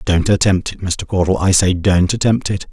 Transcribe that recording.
Don't attempt it, Mr. Caudle. I say don't attempt it.